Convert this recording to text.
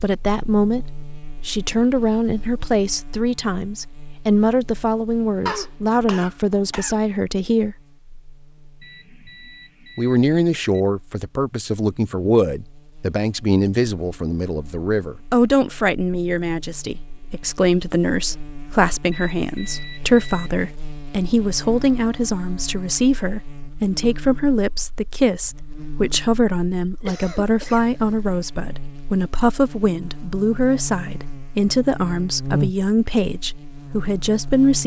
But at that moment she turned around in her place 3 times and muttered the following words, loud enough for those beside her to hear. We were nearing the shore for the purpose of looking for wood, the banks being invisible from the middle of the river. "Oh, don't frighten me, Your Majesty," exclaimed the nurse, clasping her hands to her father, and he was holding out his arms to receive her and take from her lips the kiss which hovered on them like a butterfly on a rosebud, when a puff of wind blew her aside into the arms of a young page who had just been received